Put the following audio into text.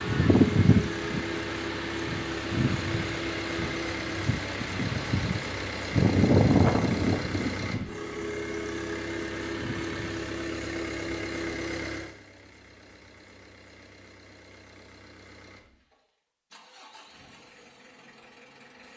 (no speech)